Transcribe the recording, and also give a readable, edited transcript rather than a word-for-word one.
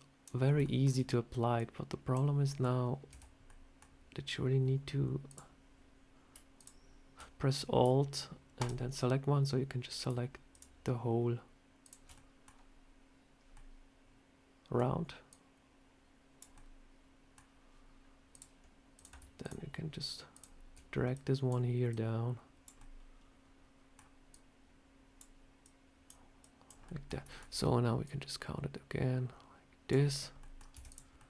very easy to apply it, but the problem is now that you really need to press Alt and then select one, so you can just select the whole round. Then you can just drag this one here down like that. So now we can just count it again like this.